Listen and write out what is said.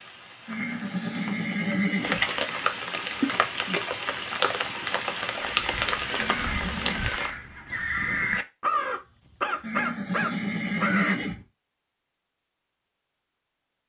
(no speech)